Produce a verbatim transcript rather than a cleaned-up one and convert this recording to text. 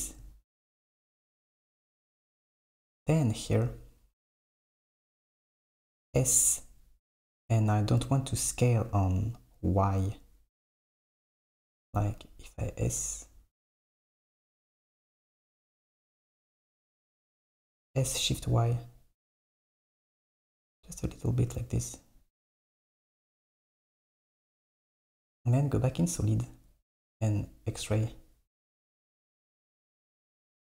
ten here, S, and I don't want to scale on Y. Like if I S, S shift Y, just a little bit like this. And then go back in solid and X-ray.